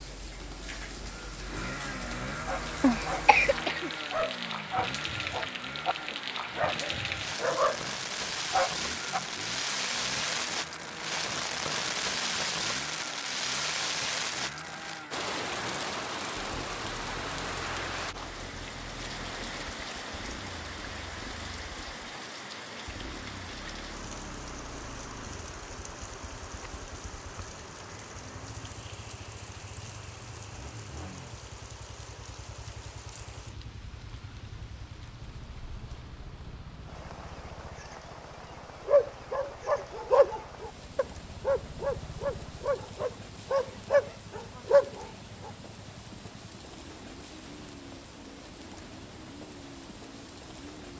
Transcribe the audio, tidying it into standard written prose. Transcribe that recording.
(no speech)